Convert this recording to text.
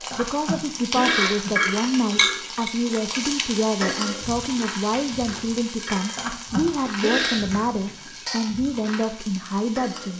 Because of his departure was that one night, as we were sitting together and talking of wives and children to come, we had words on the matter, and he went off in high dudgeon.